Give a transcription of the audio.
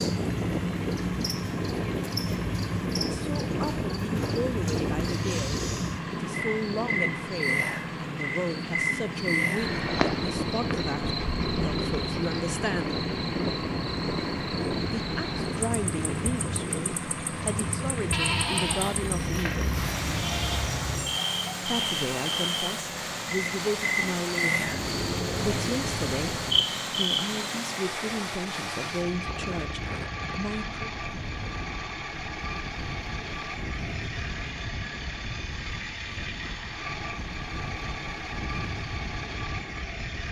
Long and frail, and the road has such a wind that we spot that, young folks, you understand. The axe grinding industry had its origin in the Garden of Eden. Saturday, I confess, was devoted to my religion, but yesterday, though I had these with good intentions of going to church,